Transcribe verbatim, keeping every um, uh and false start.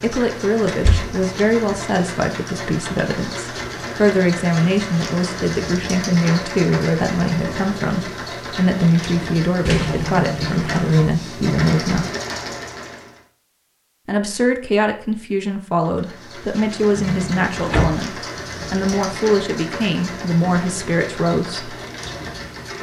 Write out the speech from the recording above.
Ippolit Kirillovich was very well satisfied with this piece of evidence. Further examination elicited that Grushenka knew too where that money had come from, and that Dmitry Fyodorovich had got it from Katerina Ivanovna. An absurd, chaotic confusion followed, but Mitya was in his natural element, and the more foolish it became, the more his spirits rose.